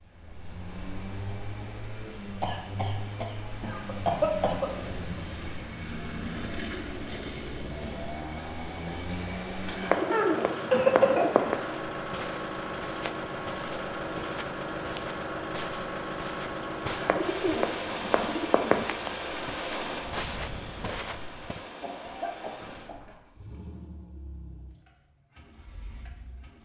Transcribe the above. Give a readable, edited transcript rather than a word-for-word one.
(no speech)